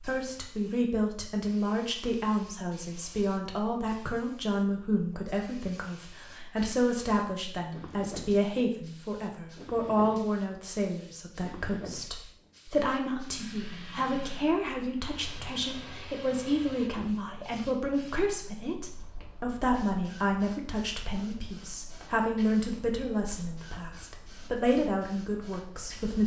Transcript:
First we rebuilt and enlarged the almshouses beyond all that Colonel John Mohune could ever think of, and so established them as to be a haven for ever for all worn-out sailors of that coast. Said I not to you, have a care how you touch the treasure, it was evilly come by, and will bring a curse with it? Of that money I never touched penny piece, having learnt a bitter lesson in the past, but laid it out in good works with Mons.